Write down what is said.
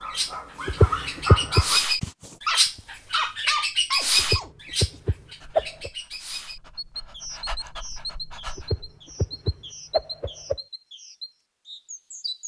(no speech)